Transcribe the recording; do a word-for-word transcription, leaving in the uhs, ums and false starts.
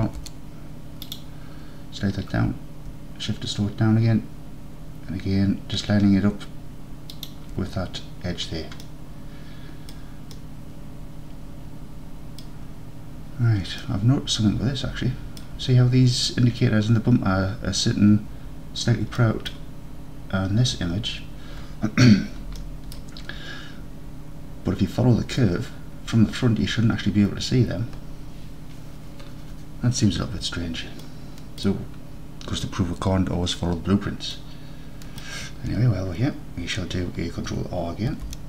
slide that down, shift to slow it down again, and again just lining it up with that edge there. Right, I've noticed something with this actually. See how these indicators in the bumper are sitting slightly proud on this image. But if you follow the curve from the front, you shouldn't actually be able to see them. That seems a little bit strange. So, goes to prove we can't always follow blueprints. Anyway, while we're here, we shall do a Control R again.